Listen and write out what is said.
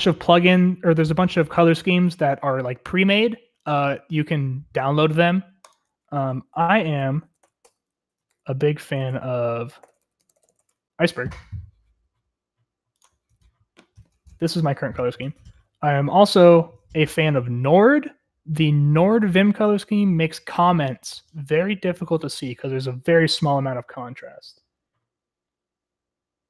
of plugin, or there's a bunch of color schemes that are like pre-made. You can download them. I am a big fan of Iceberg. This is my current color scheme. I am also a fan of Nord. The Nord Vim color scheme makes comments very difficult to see because there's a very small amount of contrast.